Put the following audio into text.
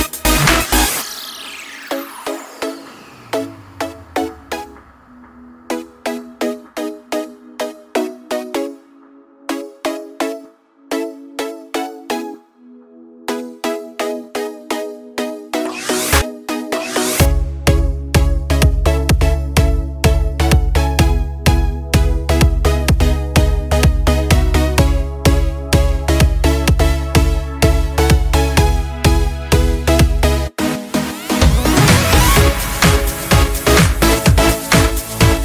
(no speech)